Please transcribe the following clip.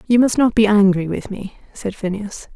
"You must not be angry with me," said Phineas.